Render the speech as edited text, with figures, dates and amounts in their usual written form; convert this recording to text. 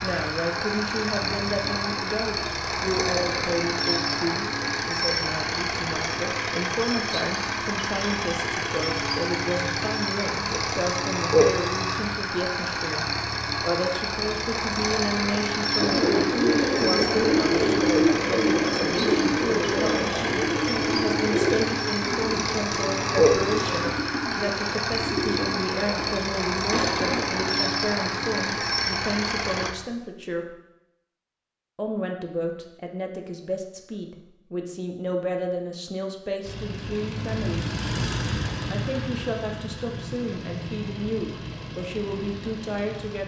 Now, why couldn't you have done that a month ago? You old old fool, she said mildly to Martha. In former times, from scientists suppose that it was a fine rain that fell from the higher regions of the atmosphere, but it's supposed to be an emanation from heaven, whilst still others suppose it was an exhalation from the stars. It has been stated in former temporal preparation that the capacity of the air for holding moisture in a transparent form depends upon its temperature. On went the boat at Netteke's best speed, which seemed no better than a snail's pace to the fleeing family. "I think we shall have to stop soon and feed anew, for she will be too tired to get